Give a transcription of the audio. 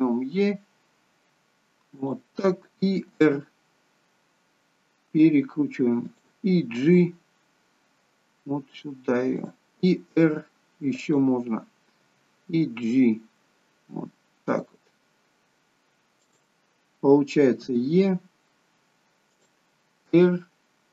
Е. Вот так. И R. Перекручиваем. И G. Вот сюда ее. И R еще можно. И G. Вот так вот. Получается E, R,